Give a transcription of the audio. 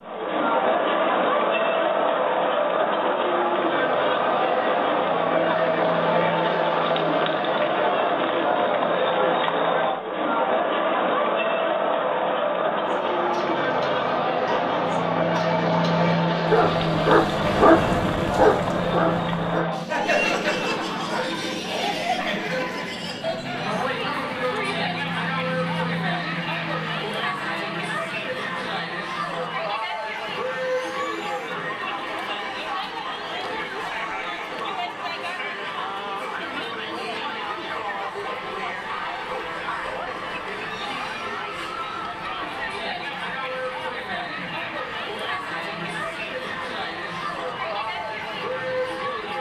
(no speech)